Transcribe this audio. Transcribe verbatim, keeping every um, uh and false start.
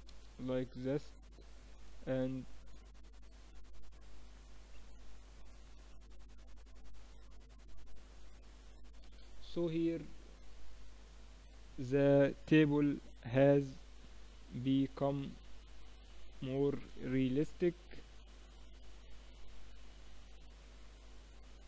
like this, and so here the table has become more realistic.